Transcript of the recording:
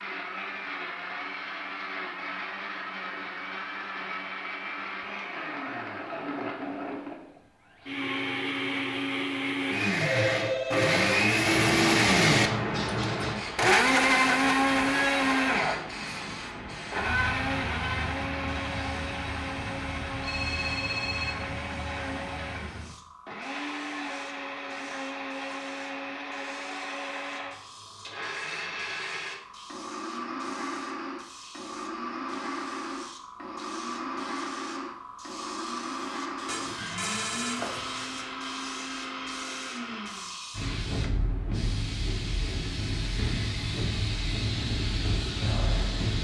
(no speech)